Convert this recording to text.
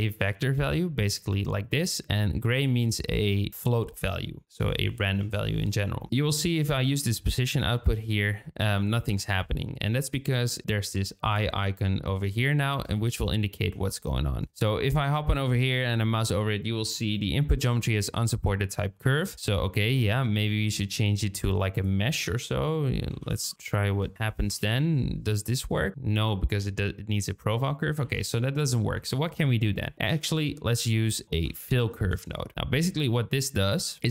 a vector value, basically like this, and gray means a float value, so a random value in general. You will see if I use this position output here, nothing's happening. And that's because there's this eye icon over here now, and which will indicate what's going on. So if I hop on over here and I mouse over it, you will see the input geometry has unsupported type curve. So, okay, yeah, maybe we should change it to like a mesh or so. Let's try what happens then. Does this work? No, because it needs a profile curve. Okay, so that doesn't work. So what can we do then? Actually, let's use a fill curve node. Now, basically what this does is